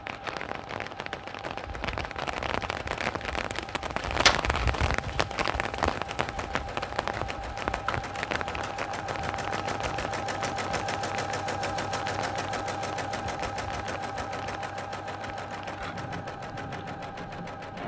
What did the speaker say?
(no speech)